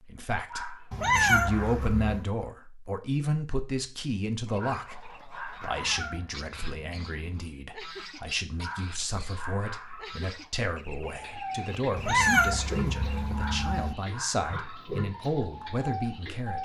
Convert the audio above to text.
In fact, should you open that door, or even put this key into the lock, I should be dreadfully angry indeed. I should make you suffer for it in a terrible way. To the door perceived a stranger with a child by his side in an old, weather-beaten carriage.